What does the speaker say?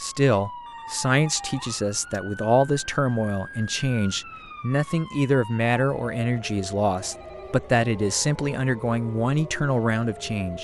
Still, science teaches us that with all this turmoil and change, nothing either of matter or energy is lost, but that it is simply undergoing one eternal round of change.